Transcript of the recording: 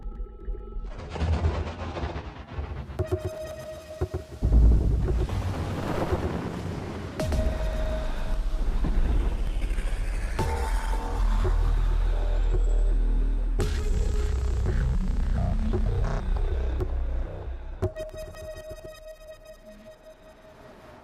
(no speech)